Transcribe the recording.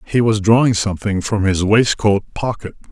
He was drawing something from his waistcoat pocket.